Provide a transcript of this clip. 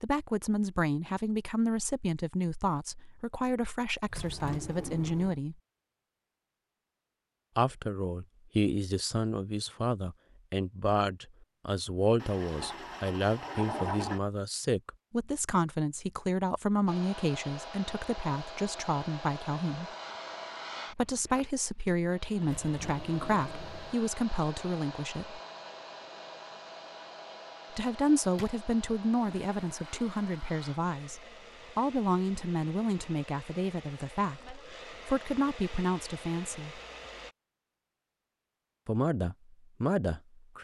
The backwoodsman's brain, having become the recipient of new thoughts, required a fresh exercise of its ingenuity. After all, he is the son of his father, and bad as Walter was, I loved him for his mother's sake. With this confidence, he cleared out from among the acacias and took the path just trodden by Calhoun. But despite his superior attainments in the tracking craft, he was compelled to relinquish it. To have done so would have been to ignore the evidence of 200 pairs of eyes, all belonging to men willing to make affidavit of the fact, for it could not be pronounced a fancy. For murder,